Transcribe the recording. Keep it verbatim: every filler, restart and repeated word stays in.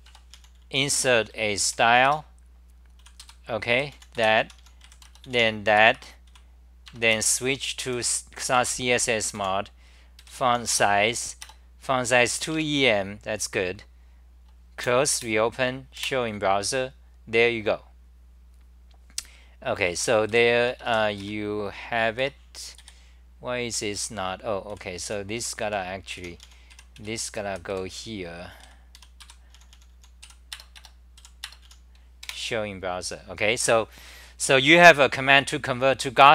insert a style, okay, that then that then switch to some C S S mode, font size, font size two E M, that's good. Close, reopen, show in browser. There you go. Okay, so there uh, you have it. Why is this not? Oh, okay, so this gotta actually, this gotta go here. Show in browser. Okay, so so you have a command to convert to Gaussian